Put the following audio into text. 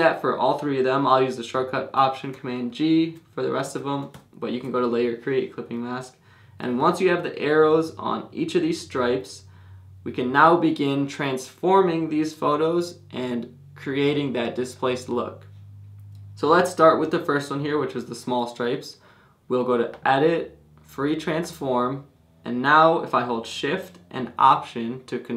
that for all three of them. I'll use the shortcut option Command G for the rest of them, but you can go to Layer, Create Clipping Mask. And once you have the arrows on each of these stripes, we can now begin transforming these photos and creating that displaced look. So let's start with the first one here, which is the small stripes. We'll go to Edit, Free Transform, and now if I hold Shift and Option to